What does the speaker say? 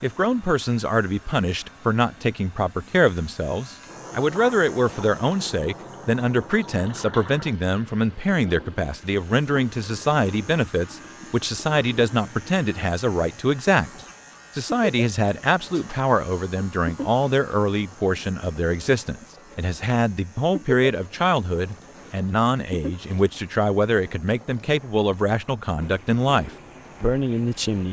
If grown persons are to be punished for not taking proper care of themselves, I would rather it were for their own sake than under pretense of preventing them from impairing their capacity of rendering to society benefits which society does not pretend it has a right to exact. Society has had absolute power over them during all their early portion of their existence. It has had the whole period of childhood and non-age in which to try whether it could make them capable of rational conduct in life. Burning in the chimney.